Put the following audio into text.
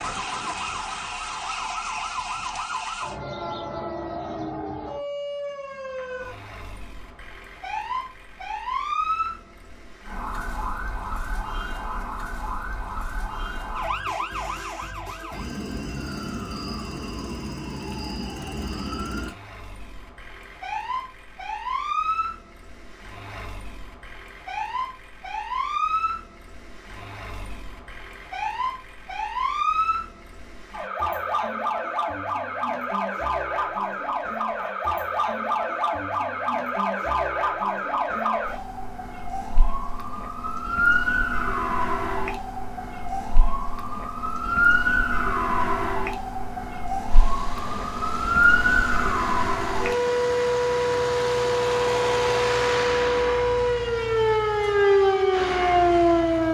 (no speech)